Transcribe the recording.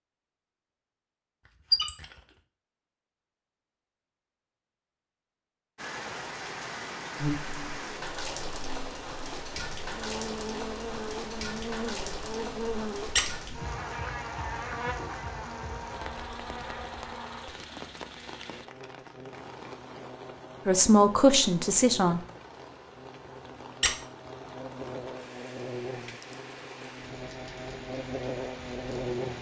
or a small cushion to sit on.